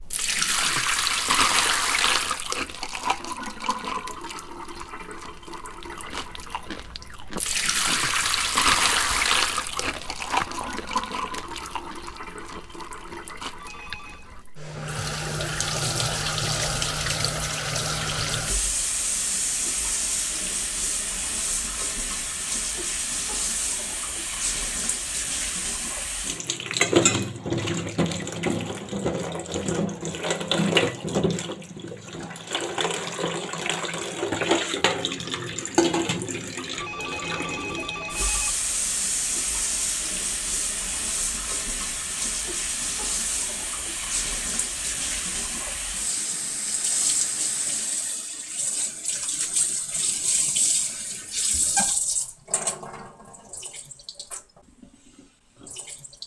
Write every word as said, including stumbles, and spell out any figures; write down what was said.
(no speech)